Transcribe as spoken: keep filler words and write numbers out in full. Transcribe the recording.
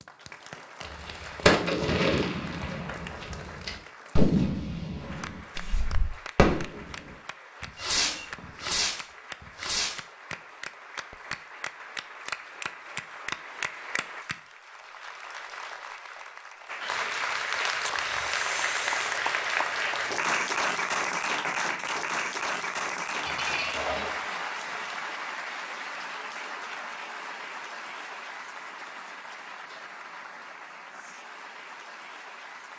(no speech)